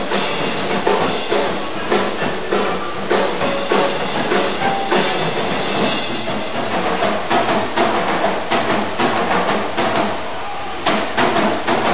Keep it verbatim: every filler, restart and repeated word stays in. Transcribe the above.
(no speech)